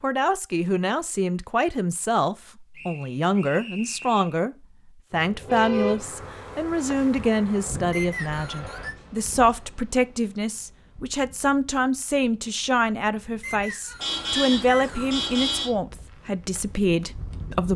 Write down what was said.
Twardowski, who now seemed quite himself, only younger and stronger, thanked Famulus and resumed again his study of magic. The soft protectiveness which had sometimes seemed to shine out of her face, to envelop him in its warmth, had disappeared.